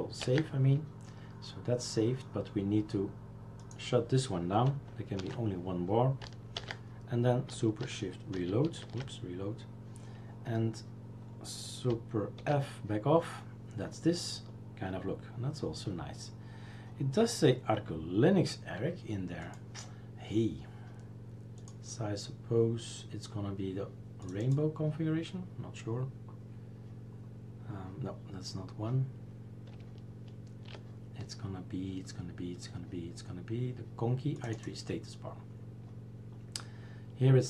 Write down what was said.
save, I mean. So that's saved, but we need to shut this one down. There can be only one bar. And then Super Shift reload, reload. And Super F back off. That's this kind of look, and that's also nice. It does say Arco Linux Eric in there. Hey, so I suppose it's gonna be the rainbow configuration, not sure. No, that's not one. It's gonna be the Conky i3 status bar. Here it's